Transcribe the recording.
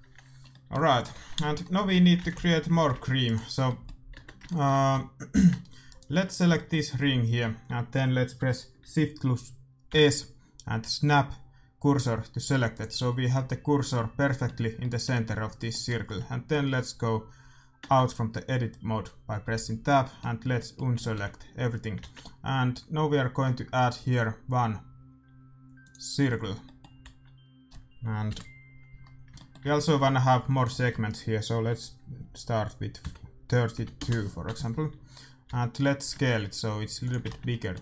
Alright, and now we need to create more cream. So let's select this ring here, and then let's press Shift+S and snap cursor to select it. So we have the cursor perfectly in the center of this circle. And then let's go out from the edit mode by pressing tab, and let's unselect everything. And now we are going to add here one circle. And we also want to have more segments here, so let's start with 32 for example. And let's scale it so it's a little bit bigger